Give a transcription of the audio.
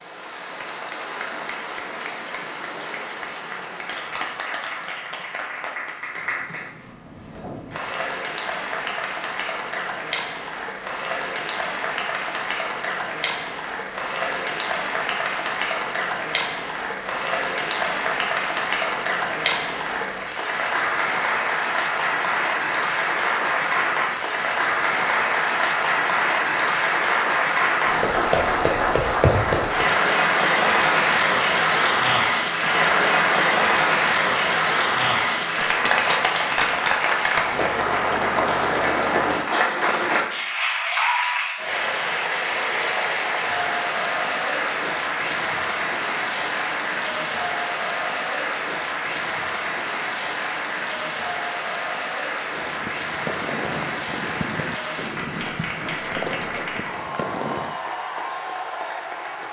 (no speech)